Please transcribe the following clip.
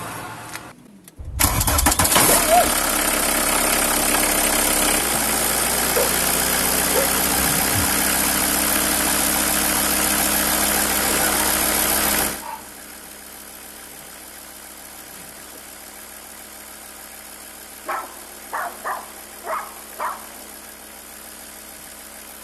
(no speech)